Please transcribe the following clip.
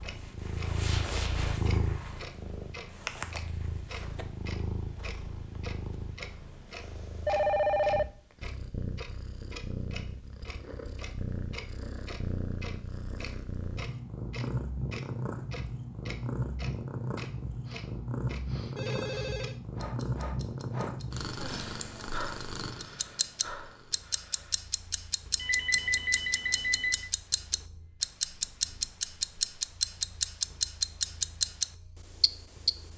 (no speech)